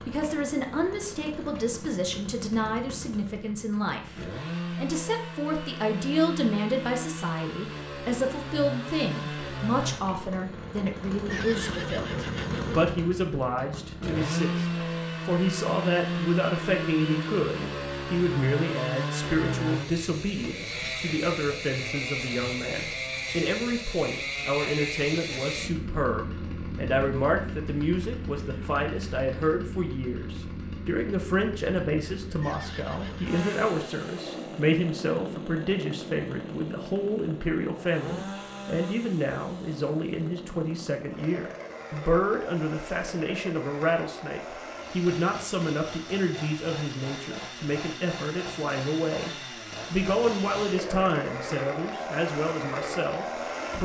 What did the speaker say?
because there is an unmistakable disposition to deny their significance in life, and to set forth the ideal demanded by society as a fulfilled thing, much oftener than it really is fulfilled. But he was obliged to desist, for he saw that, without effecting any good, he would merely add spiritual disobedience to the other offenses of the young man. In every point our entertainment was superb, and I remarked that the music was the finest I had heard for years. During the French Anabasis to Moscow, he entered our service, made himself a prodigious favorite with the whole imperial family, and even now is only in his 22nd year. A bird under the fascination of a rattlesnake, he would not summon up the energies of his nature to make an effort at flying away. "Begone while it is time," said others, as well as Marcel.